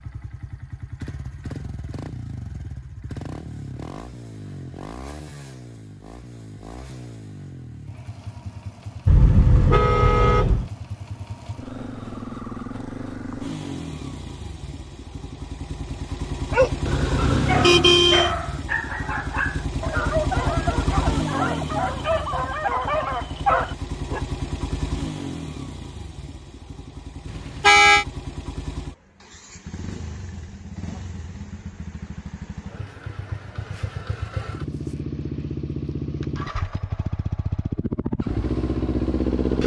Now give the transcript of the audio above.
(no speech)